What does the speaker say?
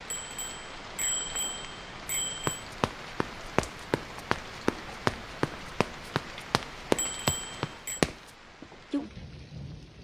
(no speech)